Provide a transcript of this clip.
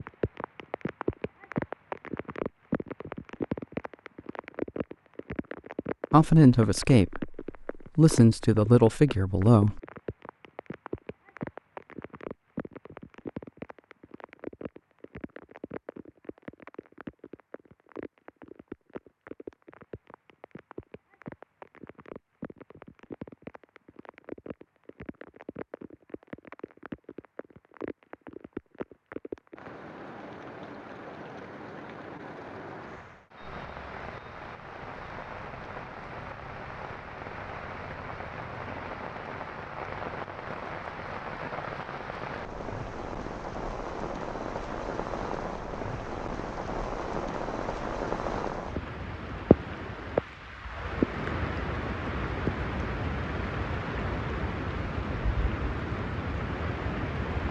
Confident of escape, listens to the little figure below.